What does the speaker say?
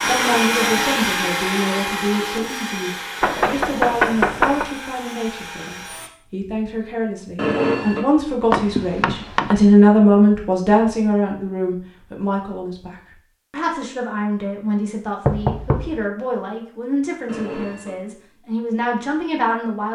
Someone with a descendant may be in order to do it so easily. Mr. Darling had far too fine a nature for him. He thanked her carelessly, and once forgot his rage, and in another moment was dancing around the room with Michael on his back. Perhaps I should have ironed it, Wendy said thoughtfully, but Peter, boy-like, was indifferent to appearances, and he was now jumping about in the wild